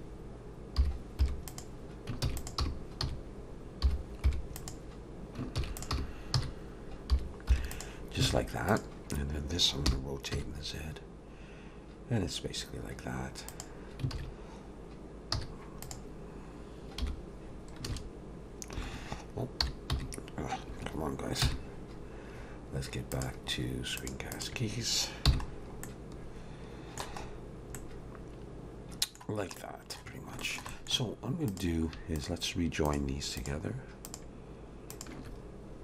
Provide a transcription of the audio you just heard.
Just like that. And then this I'm going to rotate in the Z. And it's basically like that. Oh, come on, guys. Let's get back to screencast keys. Like that, pretty much. So what I'm going to do is let's rejoin these together.